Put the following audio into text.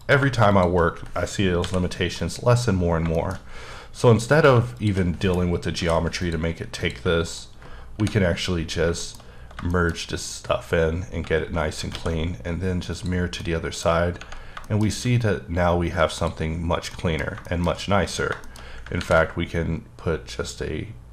every time I work, I see those limitations lessen more and more. So instead of even dealing with the geometry to make it take this, we can actually just merge this stuff in and get it nice and clean, and then just mirror to the other side. And we see that now we have something much cleaner and much nicer. In fact, we can put just a